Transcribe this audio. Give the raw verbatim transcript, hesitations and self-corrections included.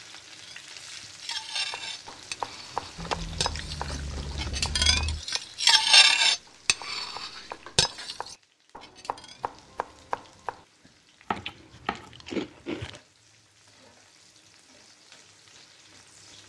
(no speech)